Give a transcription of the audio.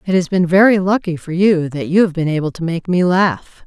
It has been very lucky for you that you have been able to make me laugh.